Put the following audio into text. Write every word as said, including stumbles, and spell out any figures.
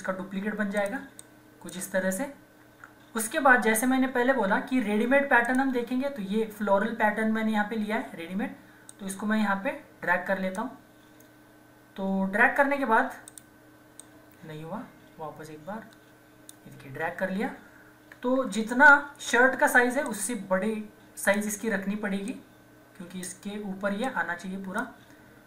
इसका डुप्लीकेट बन जाएगा कुछ इस तरह से। उसके बाद जैसे मैंने पहले बोला कि रेडीमेड पैटर्न हम देखेंगे, तो ये फ्लोरल पैटर्न मैंने यहाँ पे लिया है रेडीमेड, तो इसको मैं यहाँ पे ड्रैग कर लेता हूँ। तो ड्रैग करने के बाद नहीं हुआ, वापस एक बार देखिए ड्रैग कर लिया। तो जितना शर्ट का साइज है उससे बड़ी साइज इसकी रखनी पड़ेगी, क्योंकि इसके ऊपर ये आना चाहिए पूरा।